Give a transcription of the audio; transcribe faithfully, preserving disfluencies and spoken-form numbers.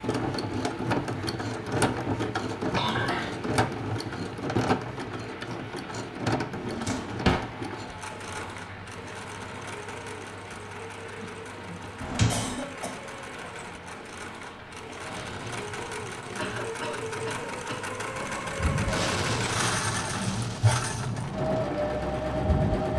(no speech)